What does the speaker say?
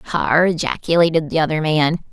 ejaculated the other man.